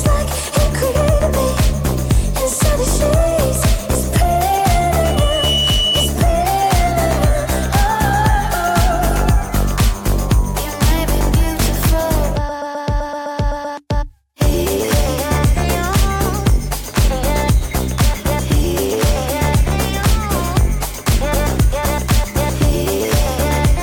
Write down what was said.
(no speech)